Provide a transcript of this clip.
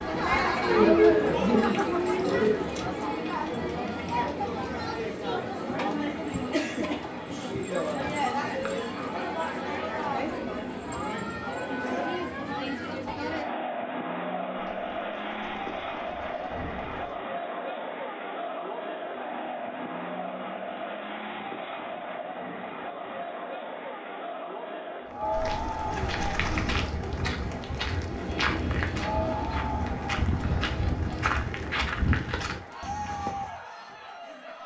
(no speech)